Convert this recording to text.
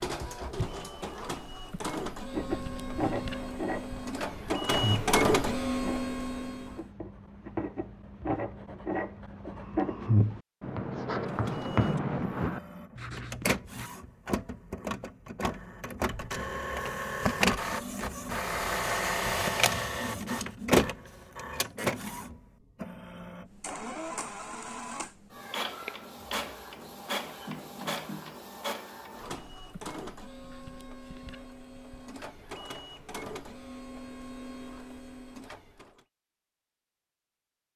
(no speech)